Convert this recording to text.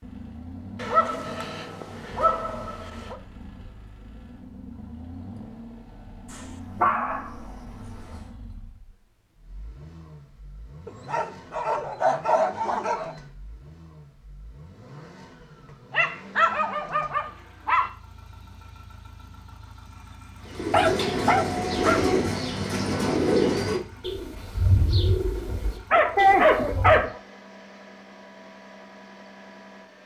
(no speech)